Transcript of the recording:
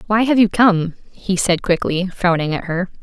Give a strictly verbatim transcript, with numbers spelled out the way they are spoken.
"Why have you come?" he said quickly, frowning at her.